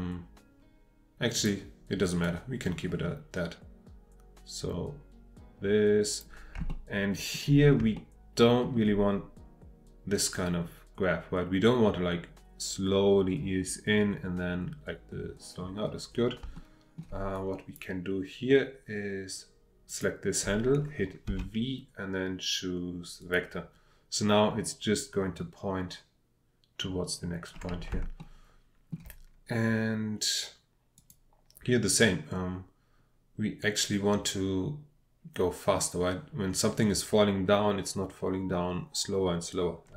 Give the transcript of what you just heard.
Actually, it doesn't matter. We can keep it at that. So this, and here we don't really want this kind of graph, right? We don't want to like slowly ease in and then like the slowing out is good. What we can do here is select this handle, hit V, and then choose vector. So now it's just going to point towards the next point here. And here the same. We actually want to go faster, right? When something is falling down, it's not falling down slower and slower.